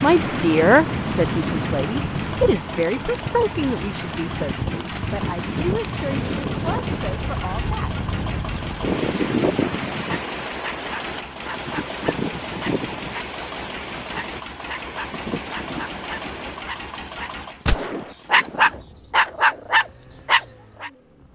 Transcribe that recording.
"My dear," said he to his lady, "it is very provoking that we should be so pleased, but I do assure you it was so for all that."